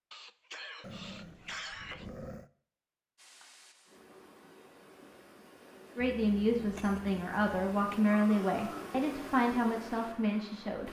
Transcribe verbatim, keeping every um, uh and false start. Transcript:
Greatly amused with something or other, walking merrily away, I did to find how much self-command she showed.